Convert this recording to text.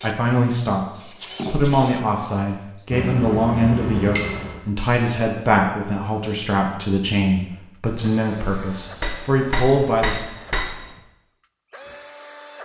I finally stopped, put him on the offside, gave him the long end of the yoke, and tied his head back with a halter strap to the chain, but to no purpose, for he pulled by the